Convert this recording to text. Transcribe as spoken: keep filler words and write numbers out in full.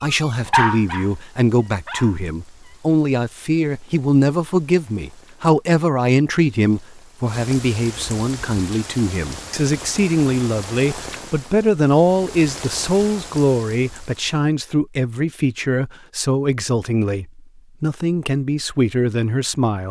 I shall have to leave you and go back to him. Only I fear he will never forgive me, however I entreat him, for having behaved so unkindly to him. This is exceedingly lovely, but better than all is the soul's glory that shines through every feature so exultingly. Nothing can be sweeter than her smile.